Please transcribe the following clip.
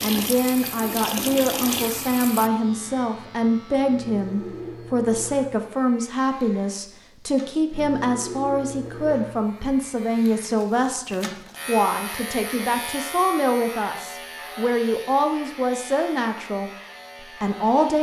And then I got dear Uncle Sam by himself and begged him, for the sake of Firm's happiness, to keep him as far as he could from Pennsylvania Sylvester. Why, to take you back to Sawmill with us, where you always was so natural, and all day